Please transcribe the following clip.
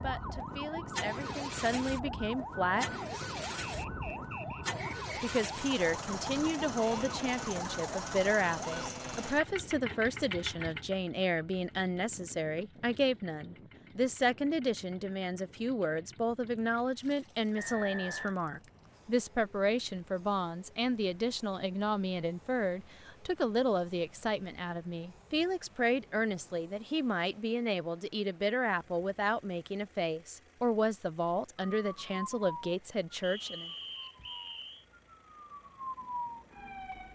But to Felix, everything suddenly became flat because Peter continued to hold the championship of bitter apples. A preface to the first edition of Jane Eyre being unnecessary, I gave none. This second edition demands a few words both of acknowledgement and miscellaneous remark. This preparation for bonds and the additional ignominy it inferred took a little of the excitement out of me. Felix prayed earnestly that he might be enabled to eat a bitter apple without making a face. Or was the vault under the chancel of Gateshead Church